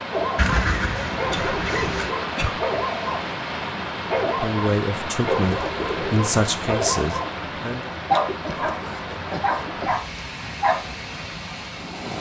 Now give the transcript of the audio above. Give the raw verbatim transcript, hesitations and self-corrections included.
way of treatment in such cases. And